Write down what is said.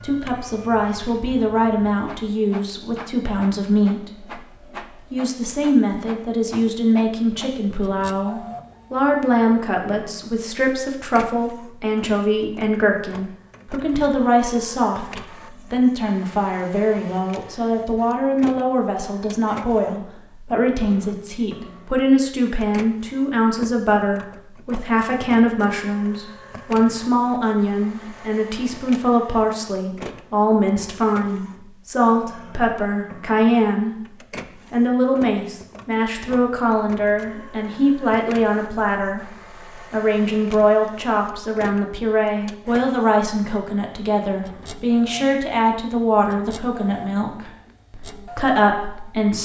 2 cups of rice will be the right amount to use with 2 pounds of meat. Use the same method that is used in making chicken pullao. Lard lamb cutlets with strips of truffle, anchovy, and gherkin. Cook until the rice is soft, then turn the fire very low so that the water in the lower vessel does not boil, but retains its heat. Put in a stew pan 2 ounces of butter with half a can of mushrooms, 1 small onion, and a teaspoonful of parsley, all minced fine. Salt, pepper, cayenne, and a little mace. Mash through a colander and heap lightly on a platter, arranging broiled chops around the puree. Boil the rice and coconut together, being sure to add to the water the coconut milk. Cut up and